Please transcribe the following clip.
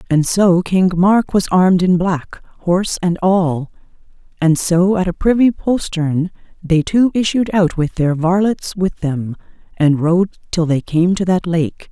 And so King Mark was armed in black, horse and all. And so at a privy postern they two issued out with their varlets with them, and rode till they came to that lake,